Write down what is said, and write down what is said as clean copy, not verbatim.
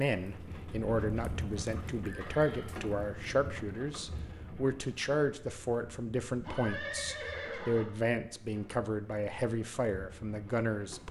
men, in order not to present too big a target to our sharpshooters, were to charge the fort from different points, their advance being covered by a heavy fire from the gunners